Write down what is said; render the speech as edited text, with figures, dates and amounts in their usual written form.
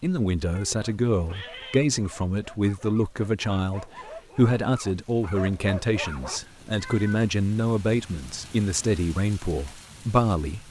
In the window sat a girl, gazing from it with the look of a child who had uttered all her incantations and could imagine no abatement in the steady rainpour. Barley,